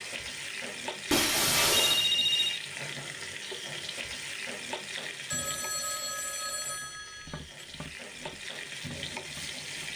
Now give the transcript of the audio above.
(no speech)